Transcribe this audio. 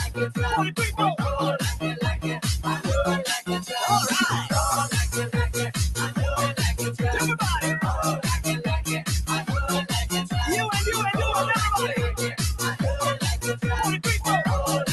(no speech)